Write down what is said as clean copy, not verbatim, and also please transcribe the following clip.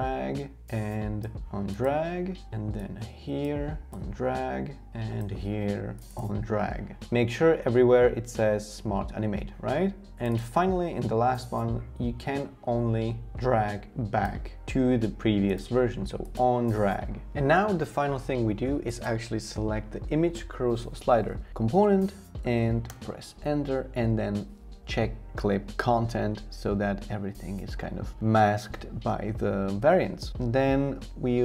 drag and on drag, and then here on drag and here on drag. Make sure everywhere it says Smart Animate, right? And finally, in the last one, you can only drag back to the previous version, so on drag. And now the final thing we do is actually select the image carousel slider component and press enter, and then check clip content so that everything is kind of masked by the variants. Then we